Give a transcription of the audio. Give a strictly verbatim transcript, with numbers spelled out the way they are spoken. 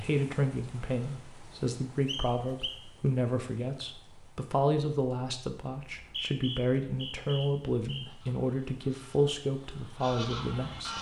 hate a drinking companion, says the Greek proverb, who never forgets. The follies of the last debauch should be buried in eternal oblivion in order to give full scope to the follies of the next.